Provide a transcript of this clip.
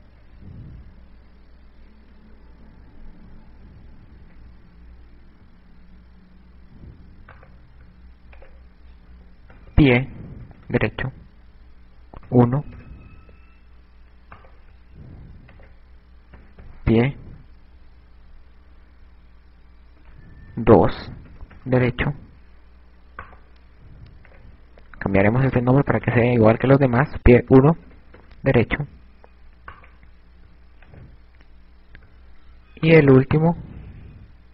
Pie derecho 1, pie 2 derecho. Cambiaremos este nombre para que sea igual que los demás. Pie 1 derecho. Y el último